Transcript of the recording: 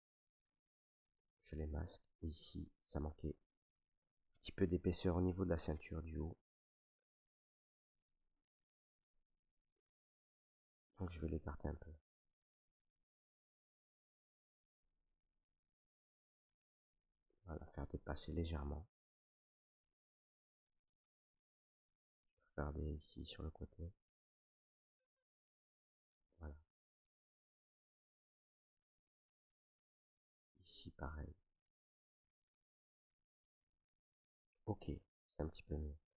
Je les masque. Et ici, ça manquait un petit peu d'épaisseur au niveau de la ceinture du haut. Donc je vais l'écarter un peu. Voilà, faire dépasser légèrement. Regardez ici sur le côté. Voilà. Ici pareil. Ok, c'est un petit peu mieux.